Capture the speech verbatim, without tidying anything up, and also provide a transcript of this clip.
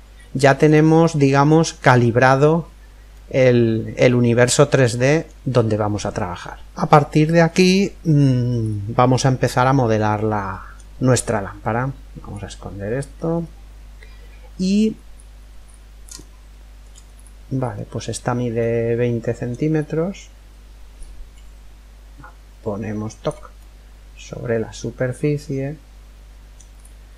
ya tenemos, digamos, calibrado el, el universo tres D donde vamos a trabajar. A partir de aquí mmm, vamos a empezar a modelar la, nuestra lámpara. Vamos a esconder esto. Y vale, pues esta mide veinte centímetros. Ponemos toc sobre la superficie.